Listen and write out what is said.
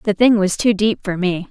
The thing was too deep for me.